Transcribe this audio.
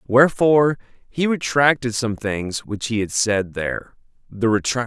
Wherefore he retracted some things which he had said there. The